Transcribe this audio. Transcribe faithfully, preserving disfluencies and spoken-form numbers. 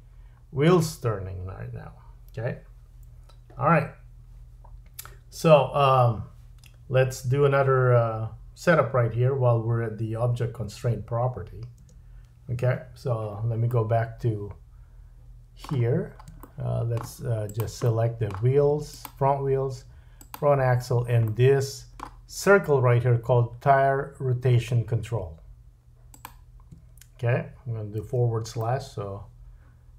Wheels turning right now. Okay. All right. So um, let's do another uh, setup right here while we're at the object constraint property. Okay. So let me go back to here. Uh, let's uh, just select the wheels, front wheels, front axle, and this circle right here called tire rotation control. Okay, I'm going to do forward slash, so